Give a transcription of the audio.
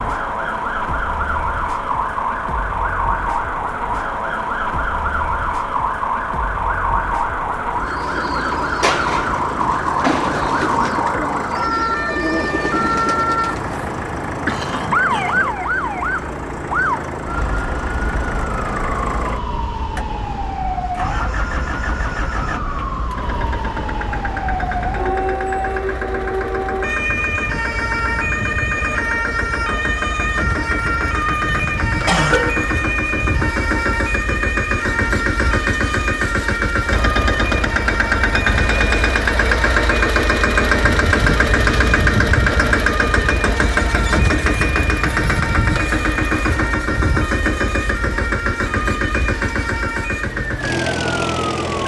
(no speech)